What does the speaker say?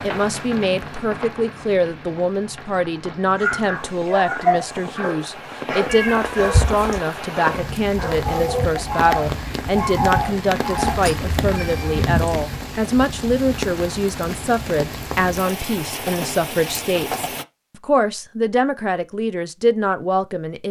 It must be made perfectly clear that the Woman's Party did not attempt to elect Mr. Hughes. It did not feel strong enough to back a candidate in its first battle, and did not conduct its fight affirmatively at all. As much literature was used on suffrage as on peace in the suffrage states. Of course, the Democratic leaders did not welcome an